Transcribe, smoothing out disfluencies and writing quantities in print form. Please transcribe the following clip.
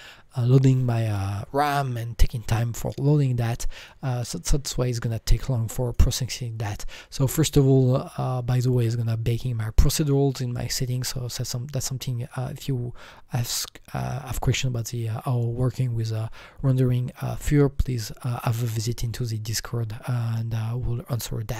loading my RAM and taking time for loading that. So that's why it's gonna take long for processing that. So first of all, by the way, it's gonna baking my procedurals in my settings. So that's something if you have questions about the how working with rendering Fur, please have a visit into the Discord and we'll answer that.